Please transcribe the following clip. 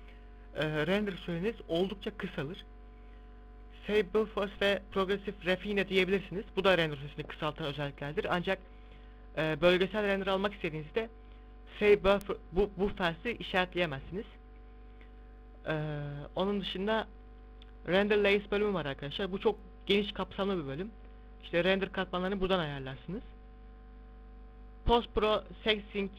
render süreniz oldukça kısalır. Stable Force ve Progressive Refine diyebilirsiniz. Bu da render süresini kısaltan özelliklerdir. Ancak bölgesel render almak istediğinizde bu buff'ı işaretleyemezsiniz. Onun dışında Render Layers bölümü var arkadaşlar. Bu çok geniş kapsamlı bir bölüm. İşte render katmanlarını buradan ayarlarsınız. Post Processing